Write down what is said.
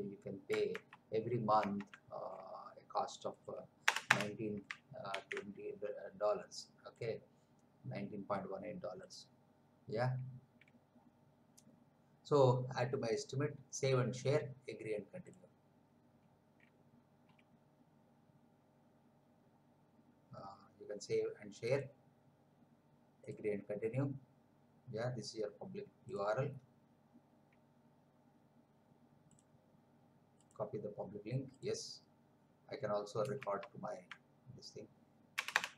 you can pay every month a cost of $19.20, okay, $19.18. Yeah. So add to my estimate, save and share, agree and continue. You can save and share, agree and continue. Yeah, this is your public URL. Copy the public link. Yes, I can also record to my this thing.